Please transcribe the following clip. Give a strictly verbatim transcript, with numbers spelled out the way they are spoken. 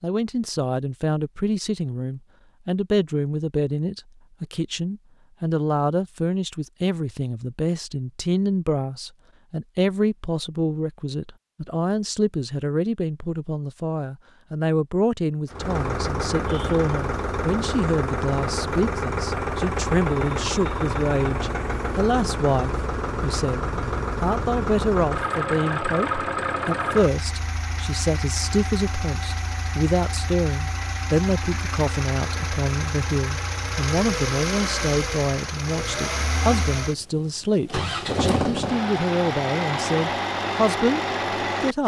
They went inside and found a pretty sitting room, and a bedroom with a bed in it, a kitchen, and a larder furnished with everything of the best in tin and brass, and every possible requisite. But iron slippers had already been put upon the fire, and they were brought in with tongs and set before her. When she heard the glass speak thus, she trembled and shook with rage. "Alas, wife," he said, "art thou better off for being pope?" At first she sat as stiff as a post, without stirring. Then they put the coffin out upon the hill, and one of them always stayed by it and watched it. Husband was still asleep, but she pushed him with her elbow and said, "Husband, get up."